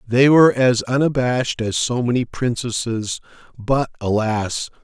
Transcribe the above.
They were as unabashed as so many princesses, but, alas,